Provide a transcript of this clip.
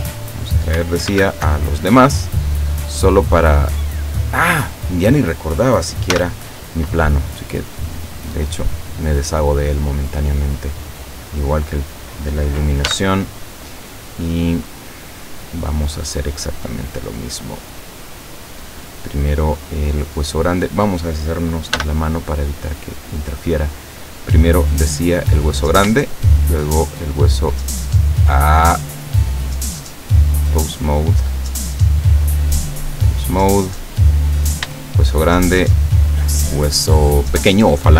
Vamos a traer decía a los demás, solo para... ya ni recordaba siquiera mi plano, así que de hecho me deshago de él momentáneamente, igual que el de la iluminación, y vamos a hacer exactamente lo mismo. Primero el hueso grande, vamos a deshacernos la mano para evitar que interfiera. Primero decía el hueso grande, luego el hueso pose mode, hueso grande, hueso pequeño o falange.